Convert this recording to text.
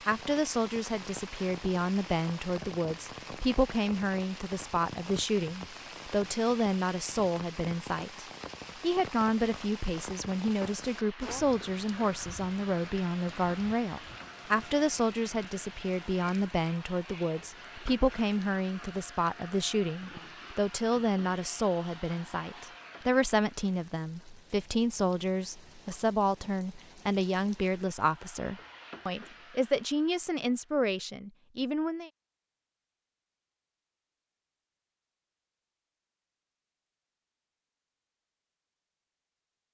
After the soldiers had disappeared beyond the bend toward the woods, people came hurrying to the spot of the shooting, though till then not a soul had been in sight. He had gone but a few paces when he noticed a group of soldiers and horses on the road beyond the garden rail. After the soldiers had disappeared beyond the bend toward the woods, people came hurrying to the spot of the shooting, though till then not a soul had been in sight. There were 17 of them, 15 soldiers, a subaltern, and a young beardless officer. The point is that genius and inspiration, even when they